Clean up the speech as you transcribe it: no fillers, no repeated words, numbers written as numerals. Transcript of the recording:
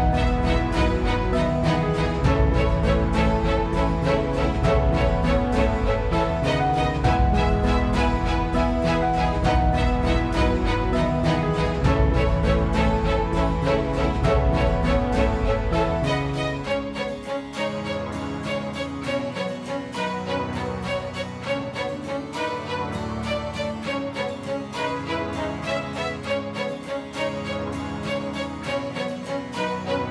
(no speech)